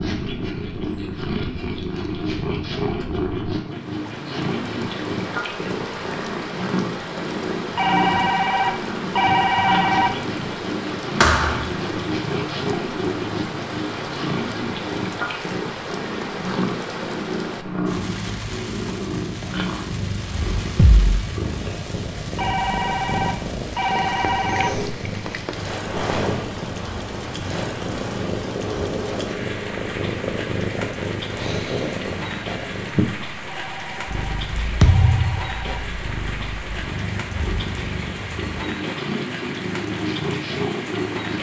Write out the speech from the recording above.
(no speech)